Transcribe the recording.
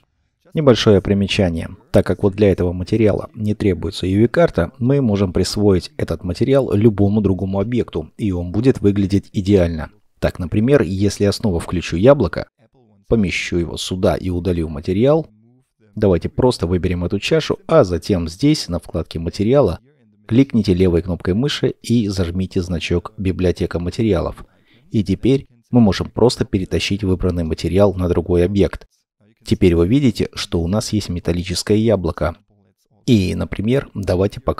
Небольшое примечание. Так как вот для этого материала не требуется UV-карта, мы можем присвоить этот материал любому другому объекту, и он будет выглядеть идеально. Так, например, если я снова включу яблоко, помещу его сюда и удалю материал, давайте просто выберем эту чашу, а затем здесь, на вкладке материала, кликните левой кнопкой мыши и зажмите значок «Библиотека материалов». И теперь мы можем просто перетащить выбранный материал на другой объект. Теперь вы видите, что у нас есть металлическое яблоко. И, например, давайте пока